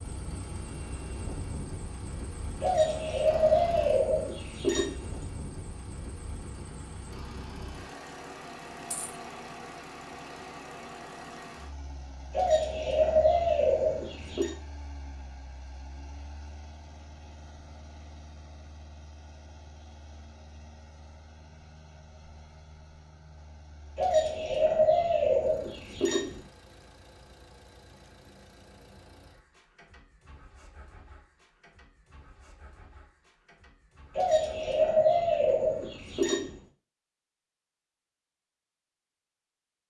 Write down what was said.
(no speech)